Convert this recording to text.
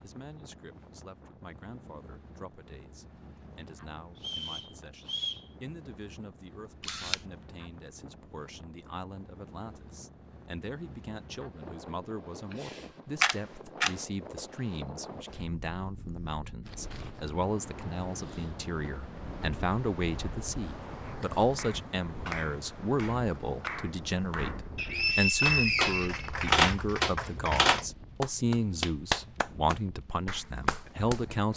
This manuscript was left with my grandfather, Dropides, and is now in my possession. In the division of the earth, Poseidon obtained as his portion the island of Atlantis, and there he begat children whose mother was a mortal. This depth received the streams which came down from the mountains, as well as the canals of the interior, and found a way to the sea. But all such empires were liable to degenerate, and soon incurred the anger of the gods. All-seeing Zeus, wanting to punish them, held a council